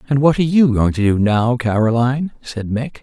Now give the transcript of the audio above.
"And what are you going to do now, Caroline?" said Mick.